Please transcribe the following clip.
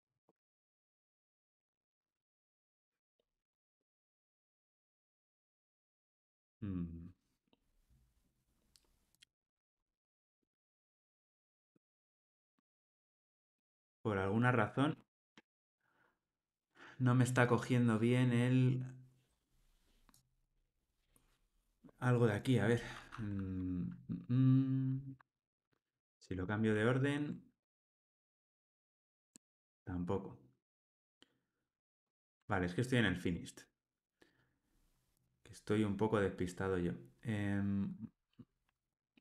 Mhm. Por alguna razón no me está cogiendo bien el... Algo de aquí, a ver. Si lo cambio de orden, tampoco. Vale, es que estoy en el finished. Que estoy un poco despistado yo.